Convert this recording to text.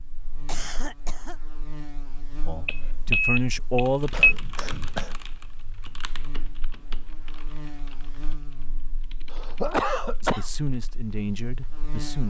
to furnish all the the soonest endangered, the soonest